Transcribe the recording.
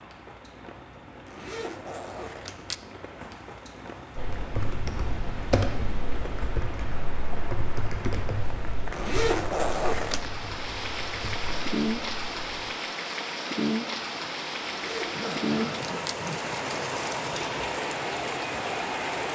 (no speech)